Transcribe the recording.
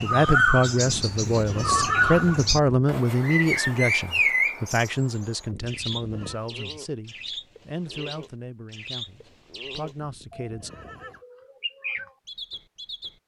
The rapid progress of the Royalists threatened the Parliament with immediate subjection. The factions and discontents among themselves in the city, and throughout the neighboring counties, prognosticated